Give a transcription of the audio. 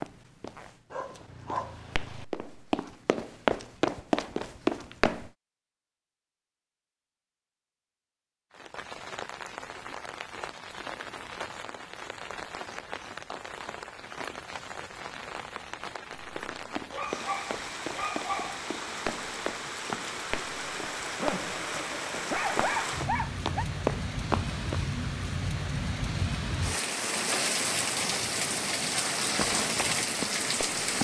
(no speech)